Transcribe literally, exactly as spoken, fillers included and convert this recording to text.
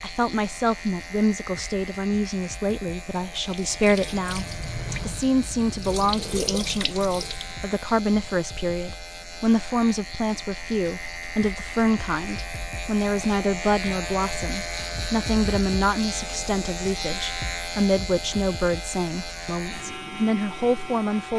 I felt myself in that whimsical state of uneasiness lately, but I shall be spared it now. The scene seemed to belong to the ancient world of the Carboniferous period, when the forms of plants were few, and of the fern kind, when there was neither bud nor blossom, nothing but a monotonous extent of leafage, amid which no bird sang. Moments, and then her whole form unfolded